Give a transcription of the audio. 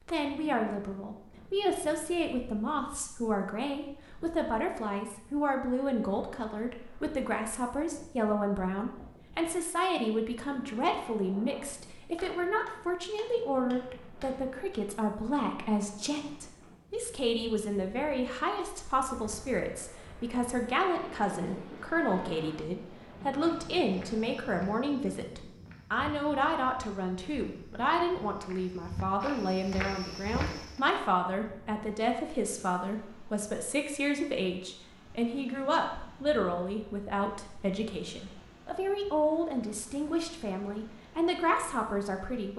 then we are liberal. We associate with the moths, who are gray, with the butterflies, who are blue and gold-colored, with the grasshoppers, yellow and brown, and society would become dreadfully mixed if it were not fortunately ordered that the crickets are black as jet. Miss Katy was in the very highest possible spirits because her gallant cousin, Colonel Katydid, had looked in to make her a morning visit. I knowed I'd ought to run too, but I didn't want to leave my father laying there on the ground. My father, at the death of his father, was but 6 years of age, and he grew up, literally, without education. A very old and distinguished family, and the grasshoppers are pretty